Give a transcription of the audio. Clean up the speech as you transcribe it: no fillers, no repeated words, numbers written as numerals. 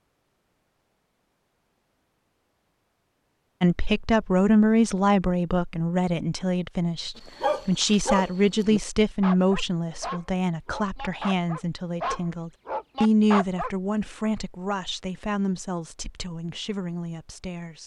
and picked up Rhoda Murray's library book and read it until he had finished, when she sat rigidly stiff and motionless while Diana clapped her hands until they tingled. He knew that after one frantic rush, they found themselves tiptoeing shiveringly upstairs.